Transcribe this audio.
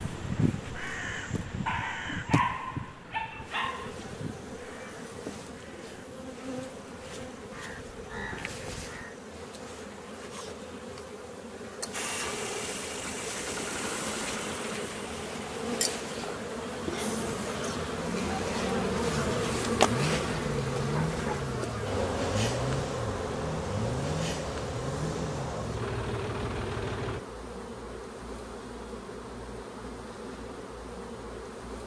(no speech)